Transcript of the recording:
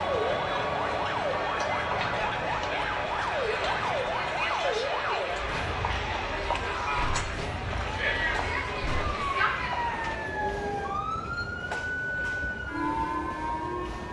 (no speech)